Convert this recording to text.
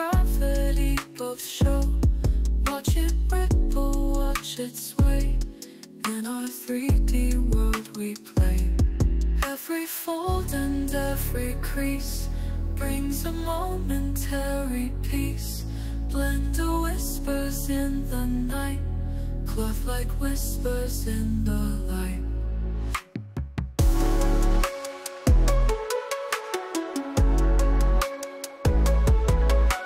gravity both show. Watch it ripple, watch it sway. In our 3D world we play. Every fold and every crease brings a momentary peace. Blend the whispers in the night, cloth like whispers in the light.